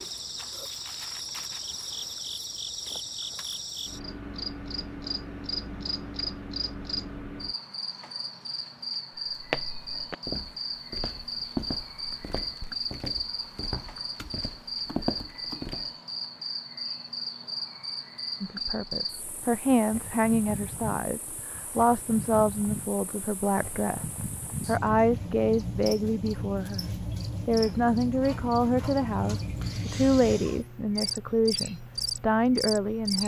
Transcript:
Purpose. Her hands, hanging at her sides, lost themselves in the folds of her black dress. Her eyes gazed vaguely before her. There was nothing to recall her to the house. The two ladies, in their seclusion, dined early and had